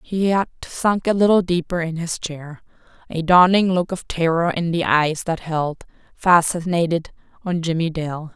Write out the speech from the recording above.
He had sunk a little deeper in his chair, a dawning look of terror in the eyes that held, fascinated, on Jimmie Dale.